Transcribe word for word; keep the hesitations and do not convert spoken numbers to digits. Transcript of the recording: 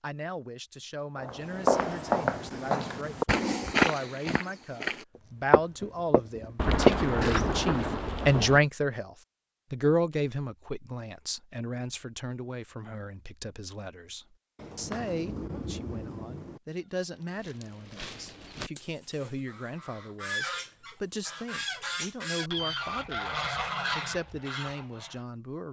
I now wished to show my generous entertainers that I was grateful, so I raised my cup, bowed to all of them, particularly the chief, and drank their health. The girl gave him a quick glance, and Ransford turned away from her and picked up his letters. "Say," she went on, "that it doesn't matter nowadays, if you can't tell who your grandfather was. But just think, we don't know who our father was, except that his name was John Boer